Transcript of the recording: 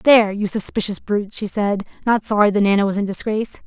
"There, you suspicious brute," she said, not sorry the Nana was in disgrace.